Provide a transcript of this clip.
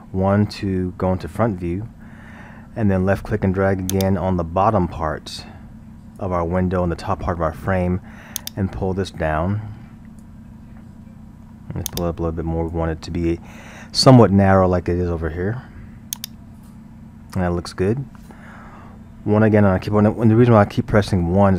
one to go into front view, and then left click and drag again on the bottom part of our window and the top part of our frame and pull this down. Let's pull it up a little bit more. We want it to be somewhat narrow like it is over here, and that looks good. One again on our keyboard, and the reason why I keep pressing 1